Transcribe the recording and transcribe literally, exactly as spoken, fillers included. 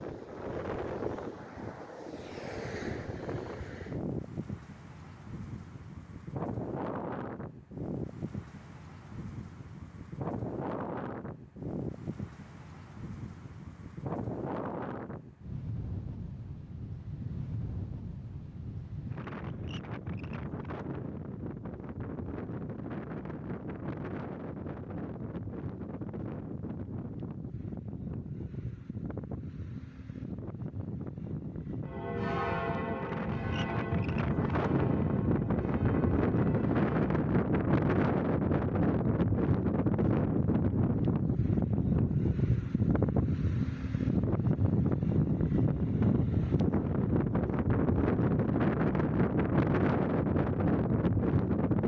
(no speech)